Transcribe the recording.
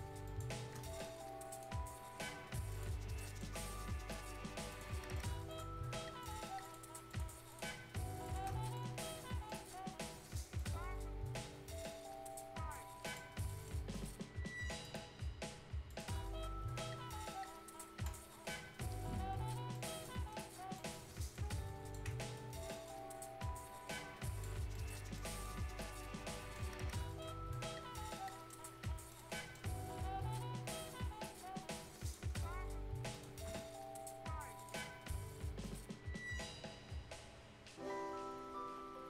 (no speech)